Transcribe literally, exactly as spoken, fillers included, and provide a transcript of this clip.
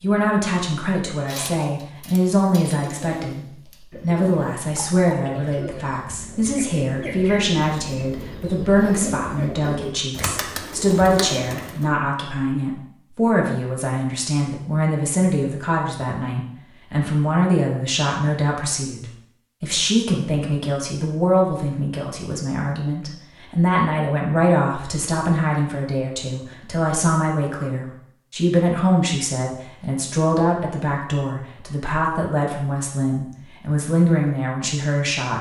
You are not attaching credit to what I say, and it is only as I expected. Nevertheless, I swear that I related the facts. Missus Hare, feverish and agitated, with a burning spot on her delicate cheeks, stood by the chair, not occupying it. Four of you, as I understand it, were in the vicinity of the cottage that night, and from one or the other the shot no doubt proceeded. If she can think me guilty, the world will think me guilty, was my argument, and that night I went right off to stop in hiding for a day or two, till I saw my way clear. She had been at home, she said, and had strolled out at the back door to the path that led from West Lynne, and was lingering there when she heard a shot.